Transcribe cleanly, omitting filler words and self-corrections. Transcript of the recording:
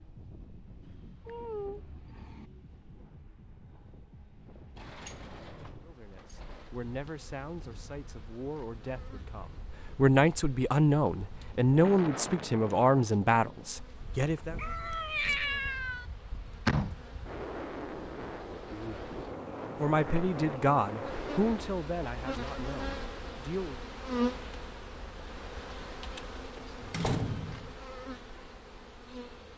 Where never sounds or sights of war or death would come, where knights would be unknown, and no one would speak to him of arms and battles. Yet if that for my pity did God, who until then I had not known, deal with